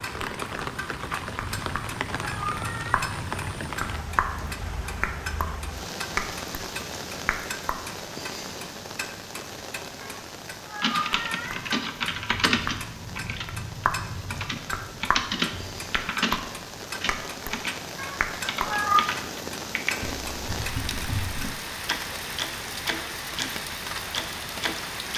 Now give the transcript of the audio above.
(no speech)